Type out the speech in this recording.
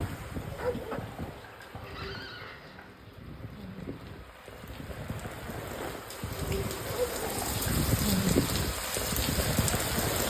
(no speech)